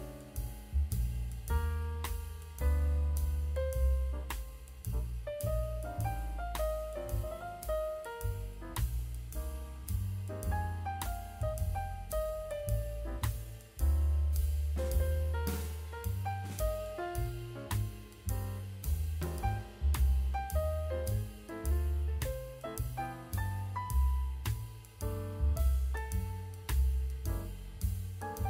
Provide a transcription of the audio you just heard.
(no speech)